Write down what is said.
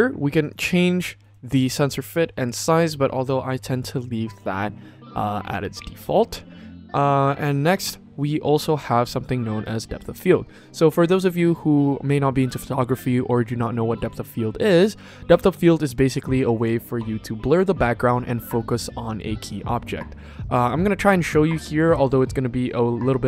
We can change the sensor fit and size, but although I tend to leave that at its default. And next, we also have something known as depth of field. So for those of you who may not be into photography or do not know what depth of field is basically a way for you to blur the background and focus on a key object. I'm going to try and show you here, although it's going to be a little bit